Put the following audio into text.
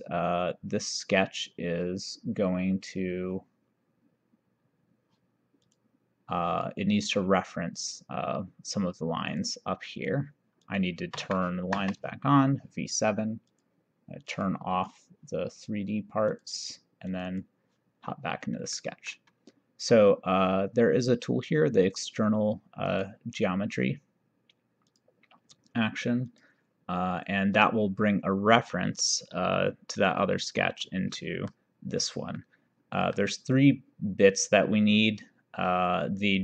this sketch is going to it needs to reference some of the lines up here. I need to turn the lines back on, V7, turn off the 3D parts, and then hop back into the sketch. So there is a tool here, the external geometry action, and that will bring a reference to that other sketch into this one. There's 3 bits that we need. The